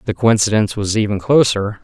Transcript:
The coincidence was even closer